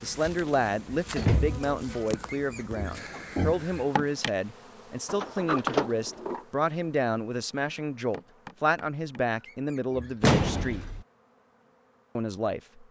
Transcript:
The slender lad lifted the big mountain boy clear of the ground, hurled him over his head, and still clinging to the wrist, brought him down with a smashing jolt, flat on his back in the middle of the village street. His life.